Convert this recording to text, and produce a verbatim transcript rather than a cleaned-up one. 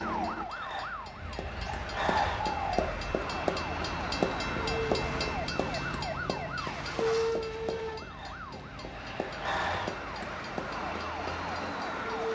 (no speech)